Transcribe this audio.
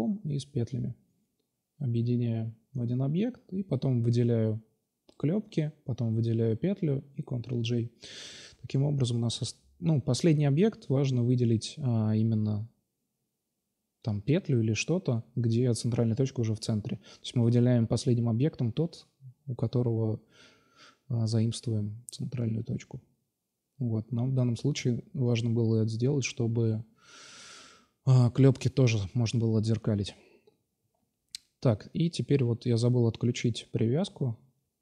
и с петлями. Объединяю в один объект и потом выделяю клепки, потом выделяю петлю и Ctrl-J. Таким образом у нас последний объект важно выделить именно там петлю или что-то, где центральная точка уже в центре. То есть мы выделяем последним объектом тот, у которого заимствуем центральную точку. Вот. Нам в данном случае важно было это сделать, чтобы клепки тоже можно было отзеркалить. Так, и теперь вот я забыл отключить привязку